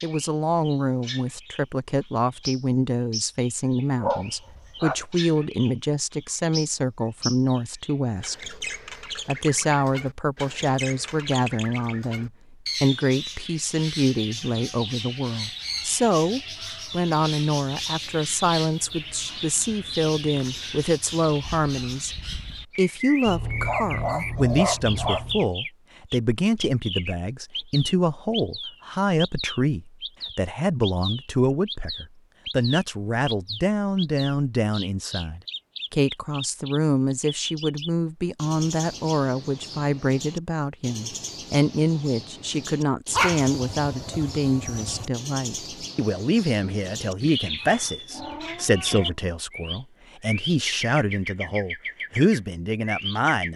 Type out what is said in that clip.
It was a long room with triplicate lofty windows facing the mountains, which wheeled in majestic semicircle from north to west. At this hour the purple shadows were gathering on them, and great peace and beauty lay over the world. "So," went on Honora, after a silence which the sea filled in with its low harmonies, "if you loved Carl..." When these stumps were full, they began to empty the bags into a hole high up a tree that had belonged to a woodpecker. The nuts rattled down, down, down inside. Kate crossed the room as if she would move beyond that aura which vibrated about him, and in which she could not stand without a too dangerous delight. "We'll leave him here till he confesses," said Silvertail Squirrel, and he shouted into the hole, "Who's been digging up my